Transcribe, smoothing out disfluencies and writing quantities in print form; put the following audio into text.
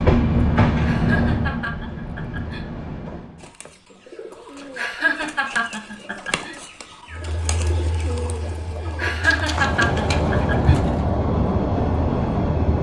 (no speech)